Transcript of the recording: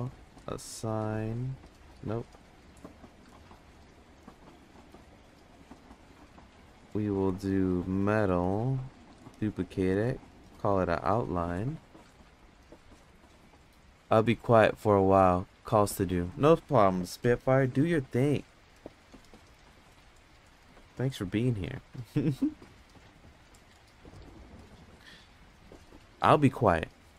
Assign. Nope. We will do metal, duplicate it, call it an outline. I'll be quiet for a while. Calls to do. No problem, Spitfire. Do your thing. Thanks for being here. I'll be quiet.